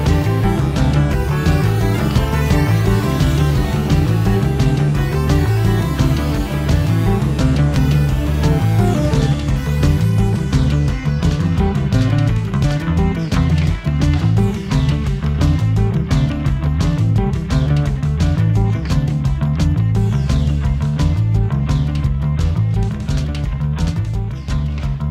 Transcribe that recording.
(no speech)